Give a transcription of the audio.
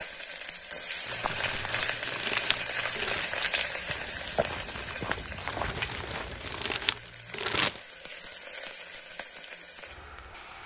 (no speech)